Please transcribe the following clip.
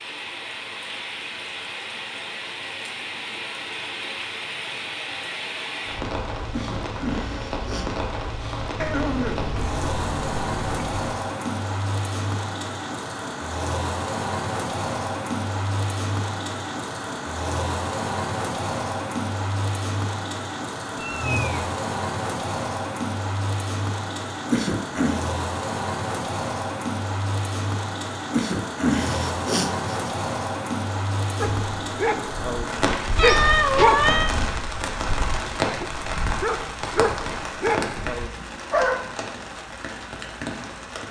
(no speech)